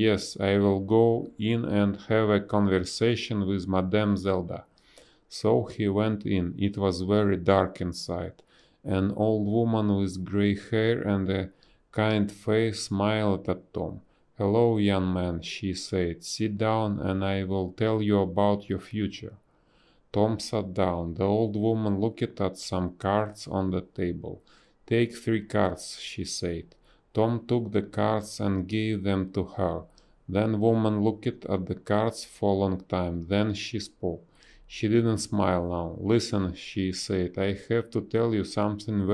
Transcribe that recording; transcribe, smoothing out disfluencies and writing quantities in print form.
Yes, I will go in and have a conversation with Madame Zelda. So he went in. It was very dark inside. An old woman with grey hair and a kind face smiled at Tom. "Hello, young man," she said. "Sit down and I will tell you about your future." Tom sat down. The old woman looked at some cards on the table. "Take 3 cards," she said. Tom took the cards and gave them to her. Then the woman looked at the cards for a long time. Then she spoke. She didn't smile now. "Listen," she said, "I have to tell you something